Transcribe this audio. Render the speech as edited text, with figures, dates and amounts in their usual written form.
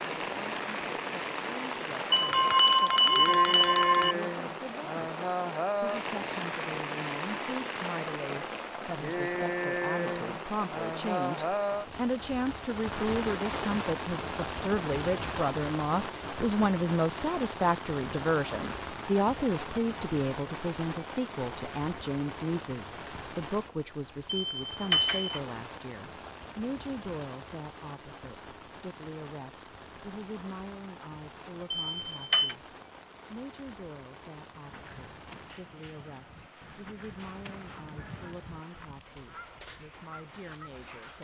asking to explain to us today what he researches and just advise. His affection for the little man increased mightily, but his respectful attitude promptly changed, and a chance to reprove or discomfit his absurdly rich brother-in-law was one of his most satisfactory diversions. The author is pleased to be able to present a sequel to Aunt Jane's Nieces, the book which was received with so much favor last year. Major Doyle sat opposite, stiffly erect, with his admiring eyes full upon Patsy. Major Doyle sat opposite, stiffly erect, with his admiring eyes full upon Patsy. "If my dear Major